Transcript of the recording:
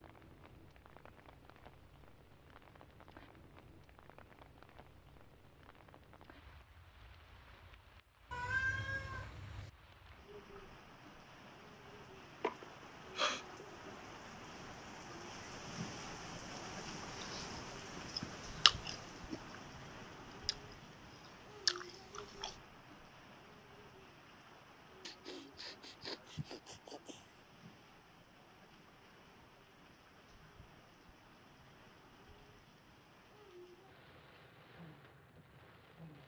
(no speech)